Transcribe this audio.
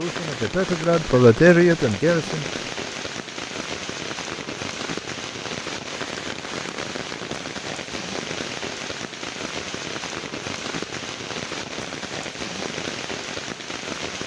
of the Petrograd Proletariat and Garrison.